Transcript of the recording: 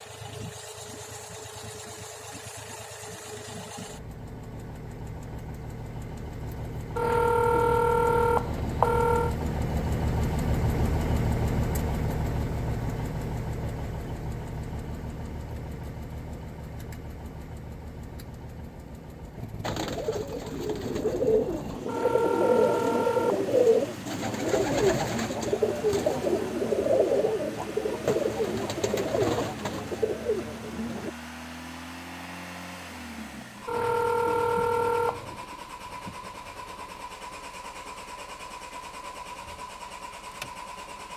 (no speech)